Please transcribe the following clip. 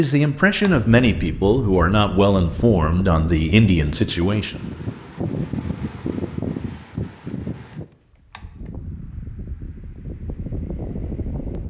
is the impression of many people who are not well informed on the Indian situation.